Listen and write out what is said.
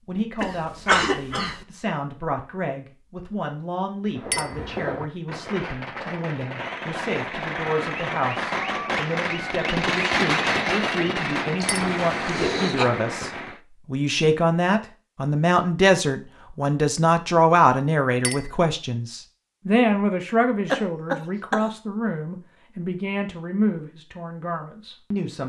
When he called out softly, the sound brought Greg, with one long leap out of the chair where he was sleeping, to the window. We're safe to the doors of the house. The minute we step into the street, we're free to do anything we want to get either of us. Will you shake on that? On the mountain desert, one does not draw out a narrator with questions. Then, with a shrug of his shoulders, recrossed the room and began to remove his torn garments. I knew something